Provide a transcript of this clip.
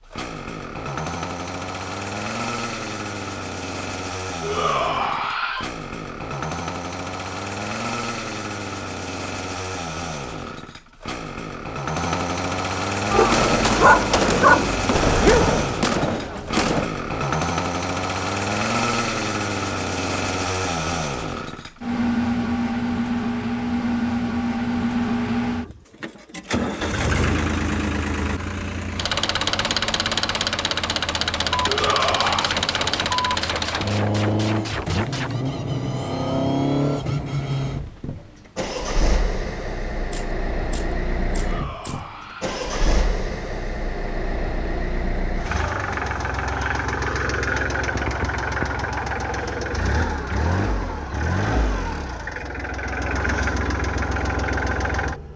(no speech)